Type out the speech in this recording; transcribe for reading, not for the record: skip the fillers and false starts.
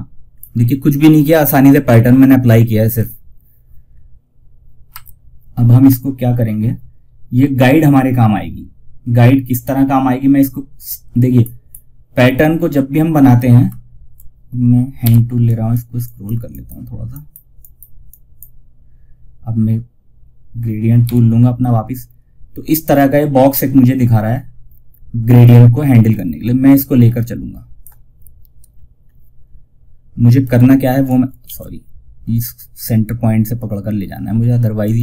देखिए कुछ भी नहीं किया, आसानी से पैटर्न मैंने अप्लाई किया है सिर्फ। अब हम इसको क्या करेंगे, ये गाइड हमारे काम आएगी। गाइड किस तरह काम आएगी, मैं इसको देखिए पैटर्न को जब भी हम बनाते हैं, मैं हैंड टूल ले रहा हूं, इसको स्क्रॉल कर लेता हूं थोड़ा सा। अब मैं ग्रेडियंट टूल लूंगा अपना वापस, तो इस तरह का ये बॉक्स एक मुझे दिखा रहा है ग्रेडियंट को हैंडल करने के लिए। मैं इसको लेकर चलूंगा, मुझे करना क्या है वो मैं इस सेंटर पॉइंट से पकड़ कर ले जाना है मुझे, अदरवाइज